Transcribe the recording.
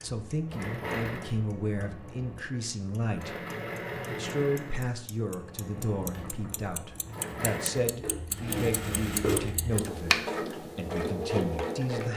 So thinking, they became aware of increasing light. He strode past Yorick to the door and peeped out. That said, he begged the reader to take note of it, and we continue. These are the